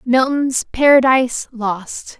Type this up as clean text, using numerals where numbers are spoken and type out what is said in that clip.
Milton's Paradise Lost.